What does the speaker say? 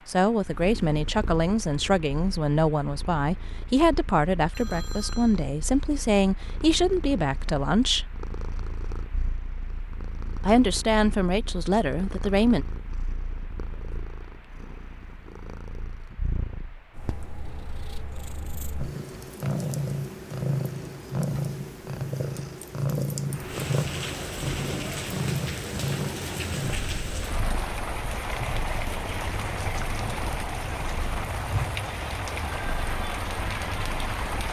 So, with a great many chucklings and shruggings when no one was by, he had departed after breakfast one day, simply saying he shouldn't be back to lunch. I understand from Rachel's letter that the Raymond...